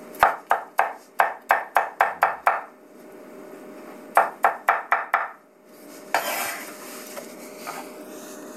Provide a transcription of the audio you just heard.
(no speech)